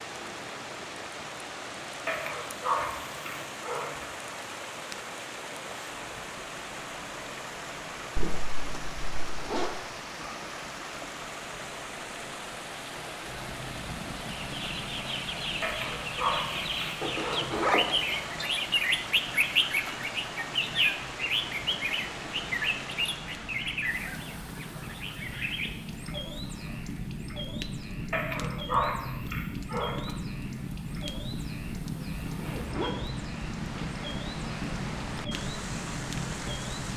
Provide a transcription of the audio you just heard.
(no speech)